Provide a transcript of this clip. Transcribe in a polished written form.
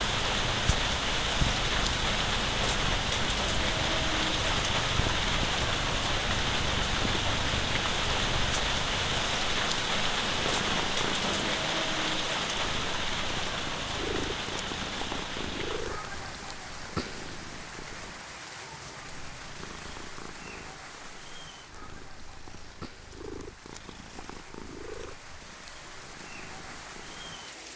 (no speech)